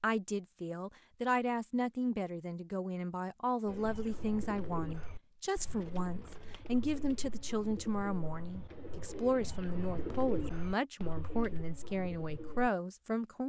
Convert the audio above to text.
I did feel that I'd asked nothing better than to go in and buy all the lovely things I wanted, just for once, and give them to the children tomorrow morning. Explorers from the North Pole is much more important than scaring away crows from corn.